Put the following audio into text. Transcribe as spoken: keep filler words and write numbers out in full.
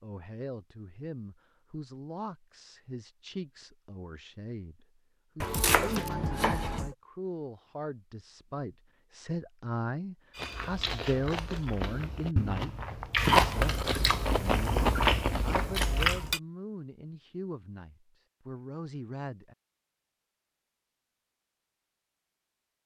O hail to him whose locks his cheeks o'ershade, whose by cruel hard despite, said I, hast veiled the morn in night? I but veiled the moon in hue of night, were rosy red